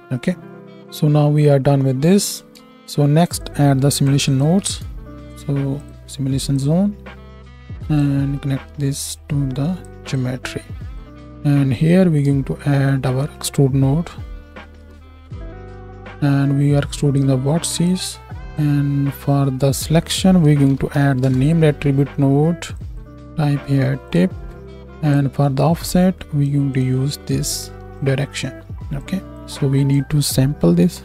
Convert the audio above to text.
Okay, so now we are done with this. So next, add the simulation nodes. So simulation zone, and connect this to the geometry, and here we're going to add our extrude node, and we are extruding the vertices. And for the selection, we're going to add the named attribute node, type here tip, and for the offset we're going to use this direction. Okay, so we need to sample this.